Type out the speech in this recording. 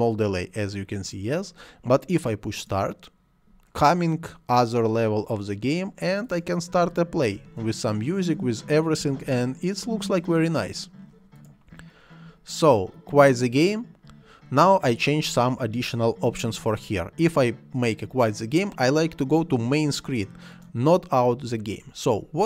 small delay, as you can see, yes. But if I push start, coming other level of the game, and I can start a play with some music, with everything, and it looks like very nice. So, quit the game. Now I change some additional options for here. If I make a quit the game, I like to go to main screen, not out the game. So what